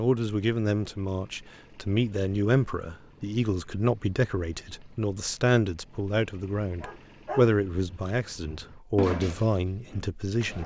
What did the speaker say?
Orders were given them to march to meet their new emperor. The eagles could not be decorated, nor the standards pulled out of the ground, whether it was by accident or a divine interposition.